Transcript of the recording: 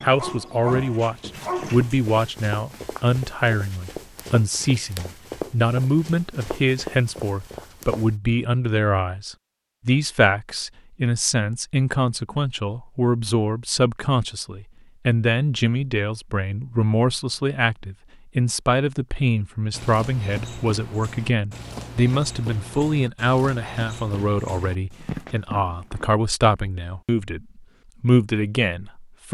house was already watched, would be watched now untiringly, unceasingly. Not a movement of his henceforth but would be under their eyes. These facts, in a sense inconsequential, were absorbed subconsciously, and then Jimmie Dale's brain, remorselessly active, in spite of the pain from his throbbing head, was at work again. They must have been fully an hour and a half on the road already, and the car was stopping now. Moved it again.